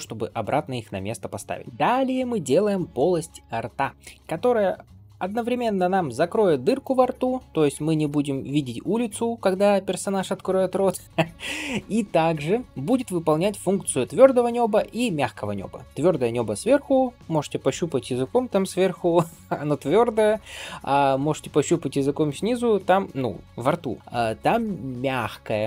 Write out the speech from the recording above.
чтобы обратно их на место поставить. Далее мы делаем полость рта, которая одновременно нам закроет дырку во рту, то есть мы не будем видеть улицу, когда персонаж откроет рот, и также будет выполнять функцию твердого неба и мягкого неба. Твердое небо сверху, можете пощупать языком, там сверху оно твердое, а можете пощупать языком снизу, там, ну, во рту, там мягкое.